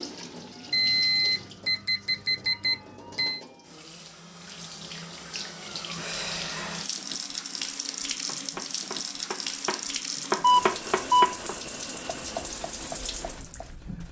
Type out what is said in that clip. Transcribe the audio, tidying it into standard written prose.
(no speech)